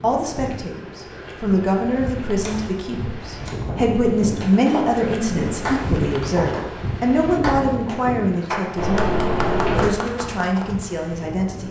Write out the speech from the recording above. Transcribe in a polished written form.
All the spectators, from the governor of the prison to the keepers, had witnessed many other incidents equally absurd, and no one thought of inquiring the detective's motive, because he was trying to conceal his identity.